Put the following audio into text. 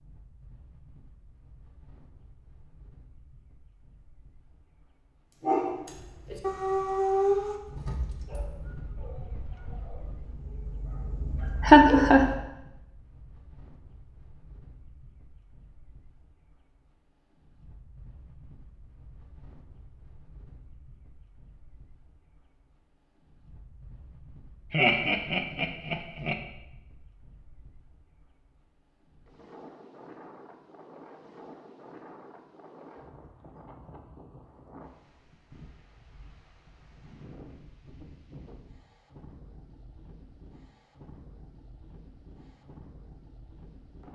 (no speech)